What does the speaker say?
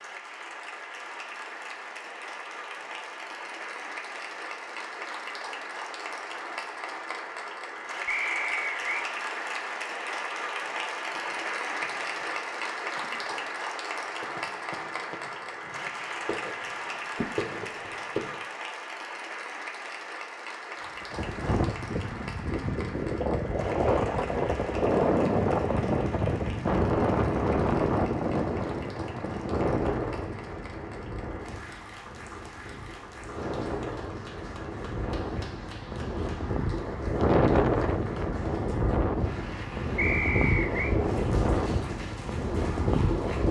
(no speech)